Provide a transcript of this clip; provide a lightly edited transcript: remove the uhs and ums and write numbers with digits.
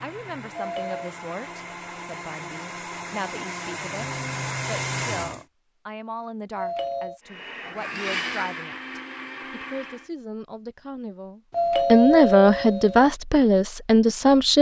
I remember something of the sort, said Barnaby, now that you speak of it. But still, I am all in the dark as to what you are driving at. It was the season of the carnival, and never had the vast palace and the sumptuous